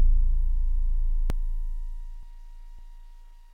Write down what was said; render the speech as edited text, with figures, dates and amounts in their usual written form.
(no speech)